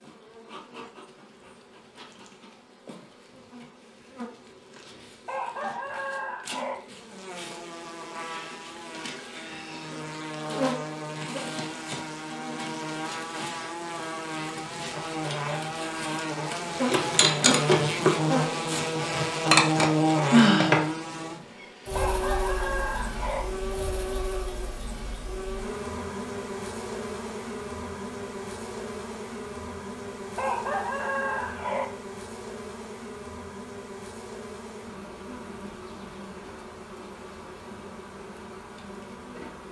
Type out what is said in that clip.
(no speech)